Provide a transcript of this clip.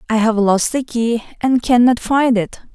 I have lost the key and cannot find it.